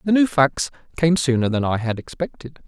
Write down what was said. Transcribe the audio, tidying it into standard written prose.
The new fax came sooner than I had expected.